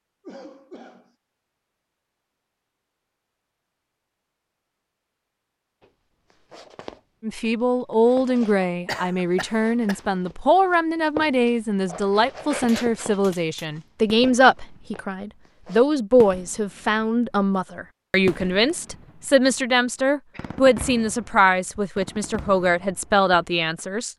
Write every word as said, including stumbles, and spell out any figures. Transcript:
Feeble, old, and gray, I may return and spend the poor remnant of my days in this delightful center of civilization. The game's up, he cried. Those boys have found a mother. Are you convinced? Said Mister Dempster, who had seen the surprise with which Mister Hogarth had spelled out the answers.